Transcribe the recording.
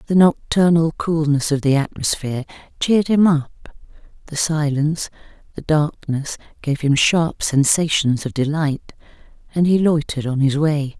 The nocturnal coolness of the atmosphere cheered him up. The silence, the darkness, gave him sharp sensations of delight, and he loitered on his way,